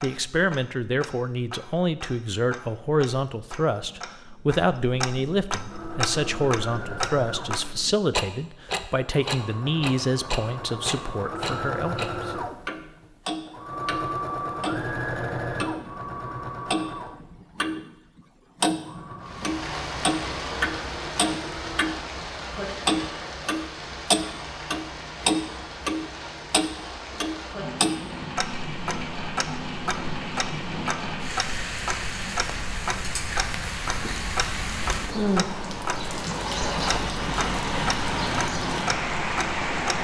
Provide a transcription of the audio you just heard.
The experimenter therefore needs only to exert a horizontal thrust without doing any lifting, as such horizontal thrust is facilitated by taking the knees as points of support for her elbows.